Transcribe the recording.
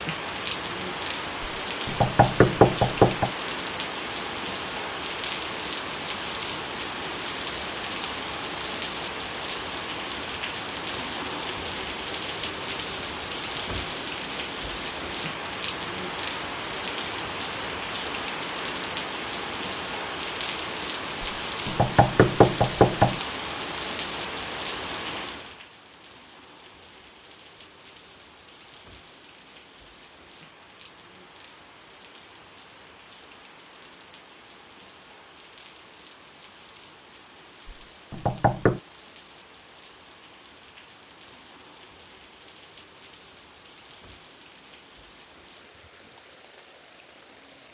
(no speech)